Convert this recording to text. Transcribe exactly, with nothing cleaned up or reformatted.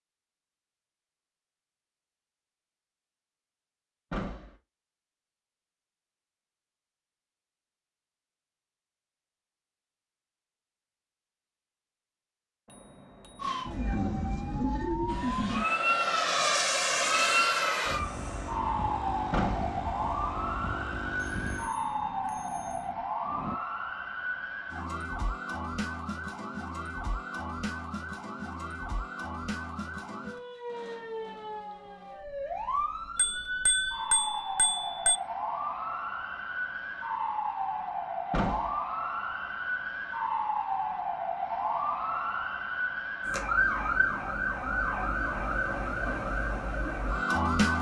(no speech)